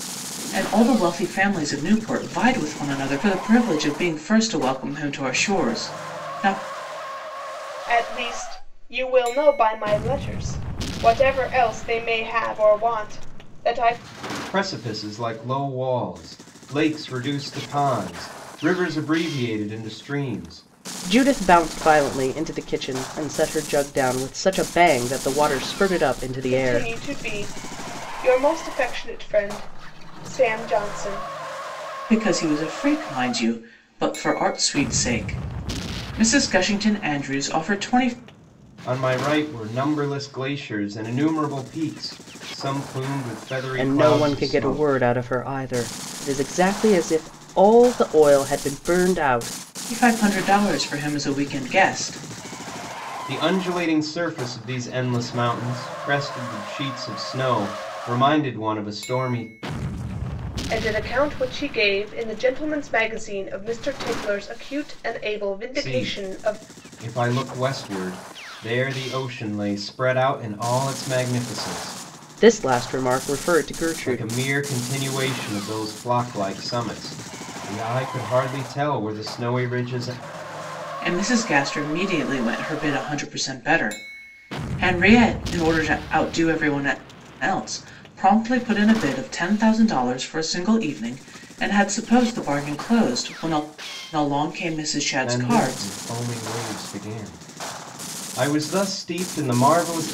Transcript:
and all the wealthy families of Newport vied with one another for the privilege of being first to welcome him to our shores. Now, at least you will know by my letters, whatever else they may have or want, that precipices like low walls, lakes reduced to ponds, rivers abbreviated into streams. Judith bounced violently into the kitchen and set her jug down with such a bang that the water spurted up into the air. Continue to be your most affectionate friend, Sam Johnson. Because he was a freak, mind you, but for art's sweet sake. Mrs. Gushington Andrews offered 20... On my right were numberless glaciers and innumerable peaks, some plumed with feathery clouds. And no one could get a word out of her either. It is exactly as if all the oil had been burned out. $500 for him as a weekend guest. The undulating surface of these endless mountains, crested with sheets of snow, reminded one of a stormy... And an account which he gave in the Gentleman's Magazine of Mr. Tickler's acute and able vindication of... If I looked westward, there the ocean lay spread out in all its magnificence. This last remark referred to Gertrude. Like a mere continuation of those flock-like summits. The eye could hardly tell where the snowy ridges... And Mrs. Gaster immediately went her bid 100% better. Henriette, in order to outdo everyone else, promptly put in a bid of $10,000 for a single evening, and had supposed the bargain closed when along came Mrs. Shadd's cards. And foaming waves began. I was thus steeped in the marvelous